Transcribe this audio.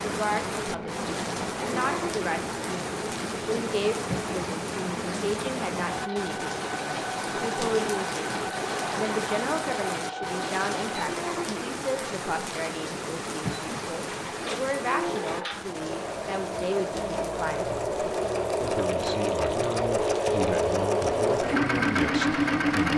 regard to publicity, and not for the right to speak, whom gave prison whom Beijing had not communicated. People would use it. Then the general government should be found in practice conducive to the prosperity and safety of the people. It were irrational to believe that they would be compliant.